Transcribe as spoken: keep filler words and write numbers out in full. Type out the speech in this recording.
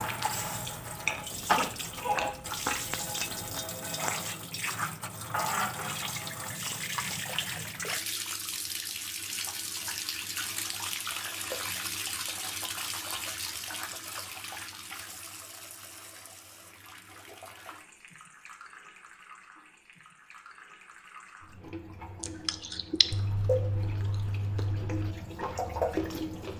(no speech)